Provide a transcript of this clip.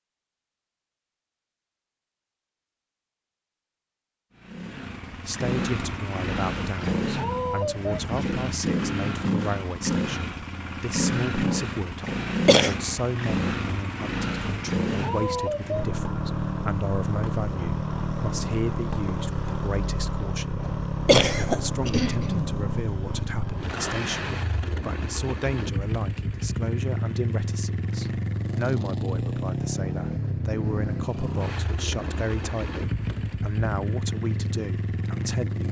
Stayed yet a while about the Downs, and towards 6:30 made for the railway station. This small piece of wood, towards so many in an inhabited country are wasted with indifference and are of no value, must here be used with the greatest caution. He was strongly tempted to reveal what had happened at the station, but he saw danger alike in disclosure and in reticence. "No, my boy," replied the sailor, "they were in a copper box which shut very tightly. And now what are we to do? I'll tell you.